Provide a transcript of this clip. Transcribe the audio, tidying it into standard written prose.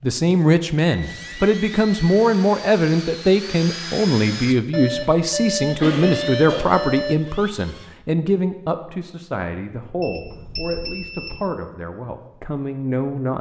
the same rich men, but it becomes more and more evident that they can only be of use by ceasing to administer their property in person and giving up to society the whole, or at least a part of their wealth, coming no